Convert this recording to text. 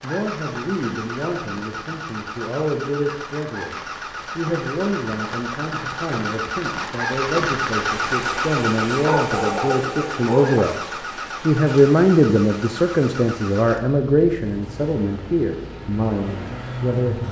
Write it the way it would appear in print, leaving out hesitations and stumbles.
There has really been wanting attention to our British graduates. We have warned them from time to time of attempts by their legislatures to extend an unwarrantable jurisdiction over us. We have reminded them of the circumstances of our emigration and settlement here, mind, whether